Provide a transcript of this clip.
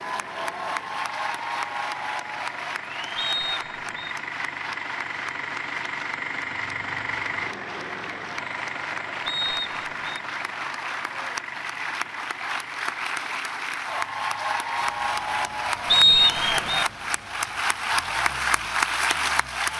(no speech)